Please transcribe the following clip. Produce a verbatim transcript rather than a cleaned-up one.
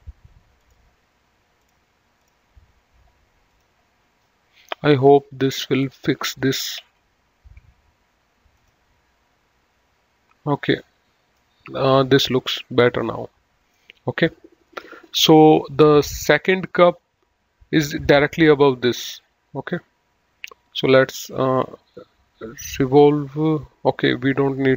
I hope this will fix this. Okay, uh, this looks better now. Okay, so the second cup is directly above this. Okay, so let's uh, revolve. Okay, we don't need